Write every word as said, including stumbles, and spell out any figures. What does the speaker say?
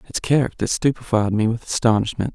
Its character stupefied me with astonishment.